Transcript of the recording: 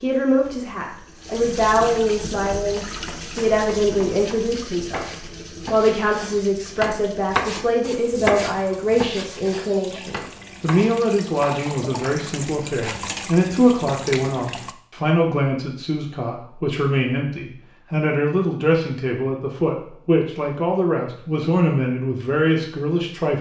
He had removed his hat and was bowing and smiling. He had evidently introduced himself, while the Countess's expressive back displayed to Isabel's eye a gracious inclination. The meal at his lodging was a very simple affair, and at 2 o'clock they went off. A final glance at Sue's cot, which remained empty, and at her little dressing table at the foot, which, like all the rest, was ornamented with various girlish trifles